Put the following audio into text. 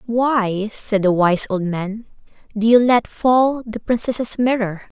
"Why," said the wise old man, "do you let fall the princess's mirror?"